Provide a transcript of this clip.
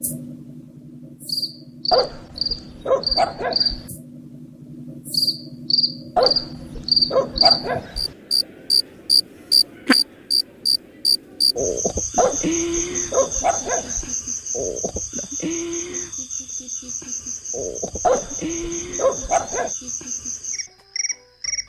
(no speech)